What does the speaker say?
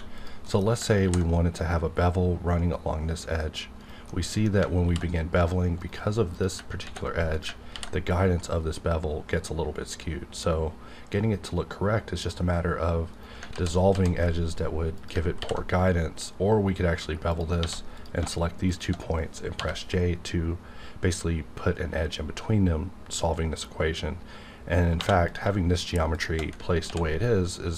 So let's say we wanted to have a bevel running along this edge. We see that when we begin beveling, because of this particular edge, the guidance of this bevel gets a little bit skewed. So getting it to look correct is just a matter of dissolving edges that would give it poor guidance, or we could actually bevel this and select these 2 points and press J to basically put an edge in between them, solving this equation. And in fact, having this geometry placed the way it is